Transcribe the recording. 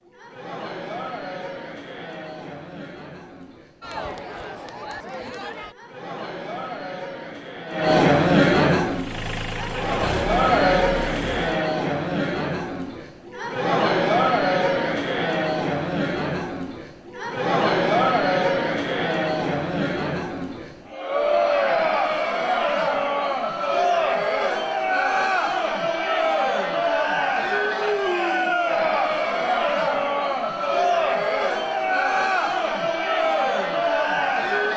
(no speech)